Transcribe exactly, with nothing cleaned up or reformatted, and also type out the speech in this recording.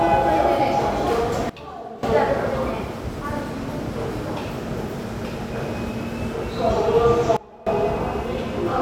(no speech)